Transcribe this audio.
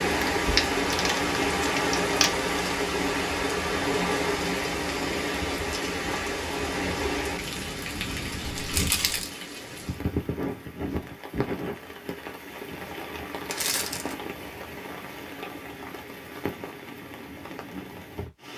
(no speech)